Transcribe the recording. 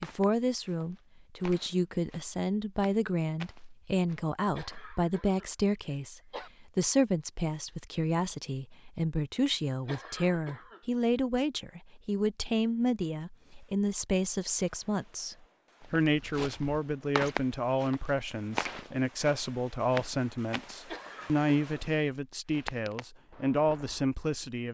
before this room, to which you could ascend by the grand, and go out by the back staircase. The servants passed with curiosity, and Bertuccio with terror. He laid a wager he would tame Medea in the space of 6 months. Her nature was morbidly open to all impressions, inaccessible to all sentiments. The naivete of its details, and all the simplicity of